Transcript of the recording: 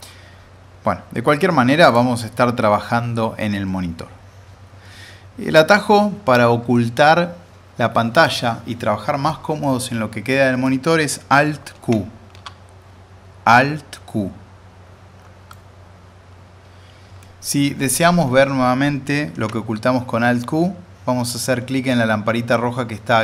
Bueno, de cualquier manera vamos a estar trabajando en el monitor. El atajo para ocultar la pantalla y trabajar más cómodos en lo que queda del monitor es Alt-Q. Alt-Q. Si deseamos ver nuevamente lo que ocultamos con Alt-Q, vamos a hacer clic en la lamparita roja que está